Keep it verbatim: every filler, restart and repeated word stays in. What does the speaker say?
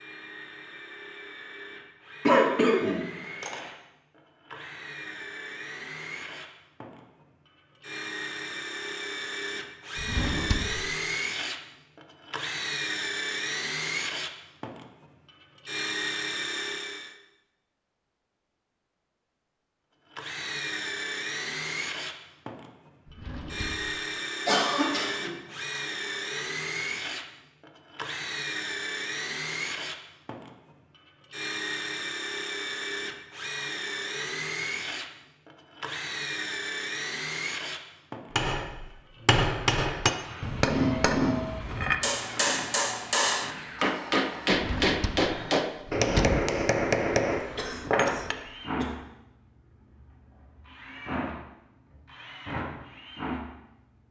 (no speech)